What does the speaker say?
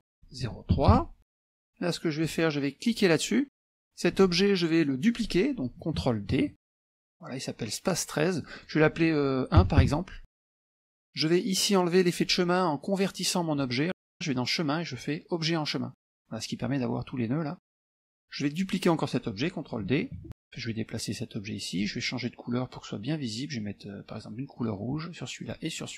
0,3. Là, ce que je vais faire, je vais cliquer là-dessus. Cet objet, je vais le dupliquer, donc CTRL-D. Voilà, il s'appelle Space 13. Je vais l'appeler 1 par exemple. Je vais ici enlever l'effet de chemin en convertissant mon objet. Je vais dans chemin et je fais objet en chemin. Voilà, ce qui permet d'avoir tous les nœuds là. Je vais dupliquer encore cet objet, CTRL-D. Je vais déplacer cet objet ici, je vais changer de couleur pour que ce soit bien visible. Je vais mettre par exemple une couleur rouge sur celui-là et sur celui-là.